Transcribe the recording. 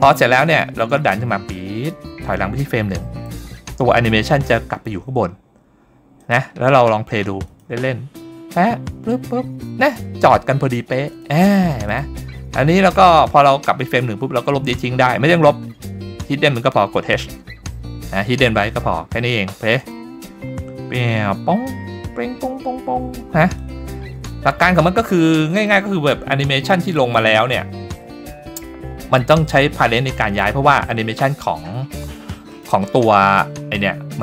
พอเสร็จแล้วเนี่ยเราก็ดันขึ้นมาปี๊ดถอยหลังไปที่เฟรม1ตัวแอนิเมชันจะกลับไปอยู่ข้างบนนะแล้วเราลองเพลย์ดูเล่นๆปุ๊บนะจอดกันพอดีเป๊ะเห็นไหมอันนี้แล้วก็พอเรากลับไปเฟรม1ปุ๊บเราก็ลบทิ้งได้ไม่ต้องลบ hidden มันก็พอกด h hidden ไว้ก็พอแค่นี้เองเป๊ะป้องเปร่งป้องฮะหลักการของมันก็คือง่ายๆก็คือแบบแอนิเมชันที่ลงมาแล้วเนี่ยมันต้องใช้ parent ในการย้ายเพราะว่าแอนิเมชันของตัวไอเนี่ย